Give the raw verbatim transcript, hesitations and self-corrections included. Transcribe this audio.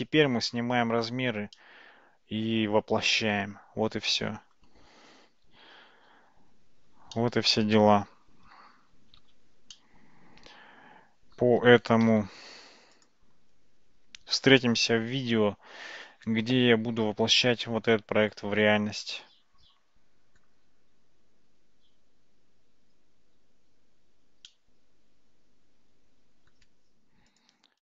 Теперь мы снимаем размеры и воплощаем. Вот и все. Вот и все дела. Поэтому встретимся в видео, где я буду воплощать вот этот проект в реальность.